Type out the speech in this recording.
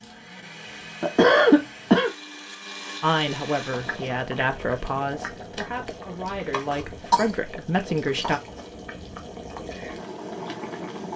Fine, however, he added after a pause. Perhaps a rider like Frederick of Metzengerstein.